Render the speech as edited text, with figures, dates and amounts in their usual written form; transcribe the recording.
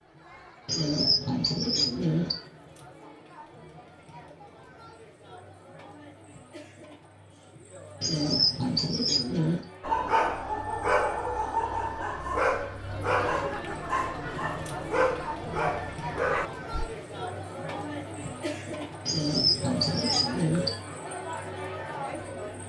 (no speech)